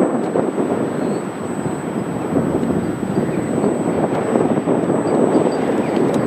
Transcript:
(no speech)